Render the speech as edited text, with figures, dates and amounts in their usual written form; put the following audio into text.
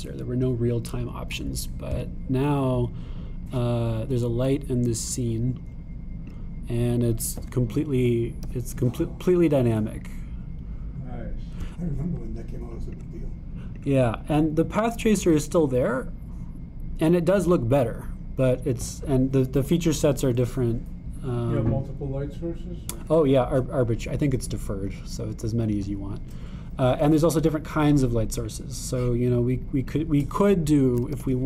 There were no real-time options, but now there's a light in this scene, and it's completely dynamic. Nice. I remember when that came out as a big deal. Yeah, and the path tracer is still there, and it does look better, but the feature sets are different. You have multiple light sources? Oh yeah, arbitrary. I think it's deferred, so it's as many as you want. And there's also different kinds of light sources. So we could do, if we